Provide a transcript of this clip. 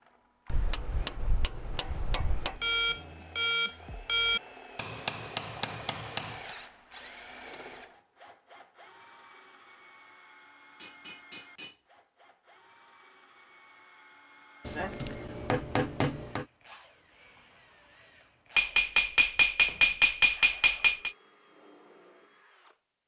(no speech)